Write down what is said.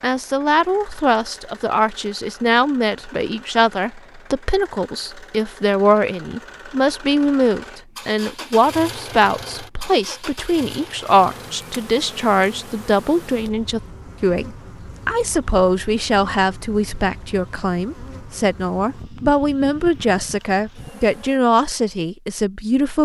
As the lateral thrust of the arches is now met by each other, the pinnacles, if there were any, must be removed, and water spouts placed between each arch to discharge the double drainage of the I suppose we shall have to respect your claim, said Noah. But remember, Jessica, that generosity is a beautiful